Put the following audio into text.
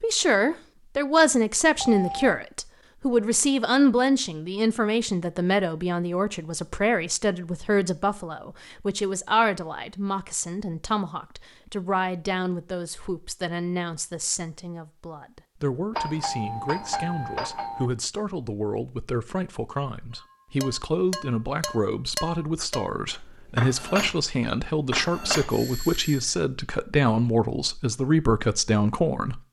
Be sure, there was an exception in the curate, who would receive unblenching the information that the meadow beyond the orchard was a prairie studded with herds of buffalo, which it was our delight, moccasined and tomahawked, to ride down with those whoops that announced the scenting of blood. There were to be seen great scoundrels who had startled the world with their frightful crimes. He was clothed in a black robe spotted with stars, and his fleshless hand held the sharp sickle with which he is said to cut down mortals as the reaper cuts down corn.